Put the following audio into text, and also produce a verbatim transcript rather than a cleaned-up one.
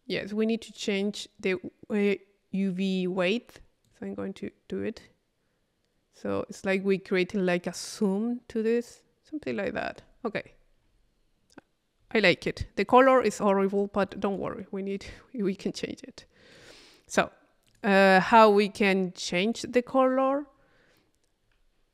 Yes, we need to change the uh, U V weight. So I'm going to do it. So it's like we created like a zoom to this, something like that. Okay. I like it. The color is horrible, but don't worry, we need, we can change it. So uh, how we can change the color?